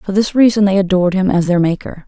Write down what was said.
For this reason they adored him as their maker.